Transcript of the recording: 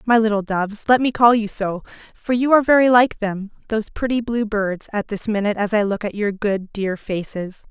My little doves, let me call you so, for you are very like them, those pretty blue birds, at this minute as I look at your good, dear faces.